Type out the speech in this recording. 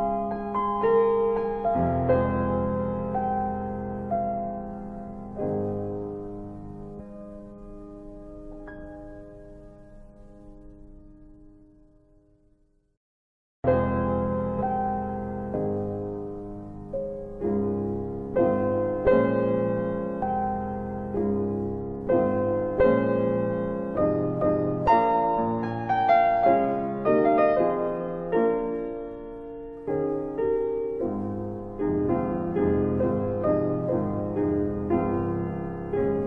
(no speech)